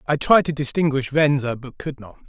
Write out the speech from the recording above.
I tried to distinguish Venza but could not.